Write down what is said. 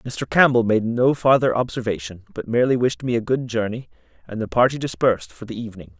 Mr. Campbell made no farther observation, but merely wished me a good journey, and the party dispersed for the evening.